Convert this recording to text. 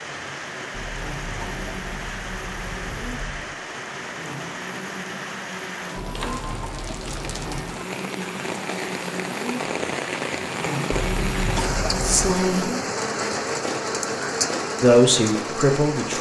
Those who crippled the